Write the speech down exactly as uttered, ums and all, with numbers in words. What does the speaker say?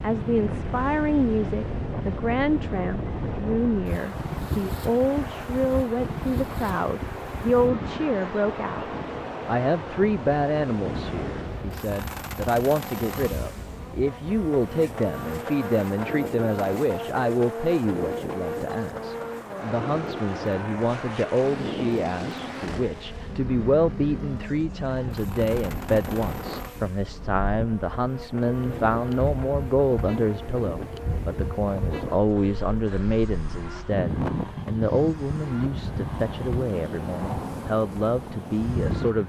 As the inspiring music of the Grand Tramp drew near, the old shrill went through the crowd. The old cheer broke out. "I have three bad animals here," he said, "that I want to get rid of. If you will take them and feed them and treat them as I wish, I will pay you what you'd like to ask." The huntsman said he wanted the old she-ass, the witch, to be well beaten three times a day and fed once. From this time, the huntsman found no more gold under his pillow, but the coin was always under the maiden's instead, and the old woman used to fetch it away every morning. Held love to be a sort of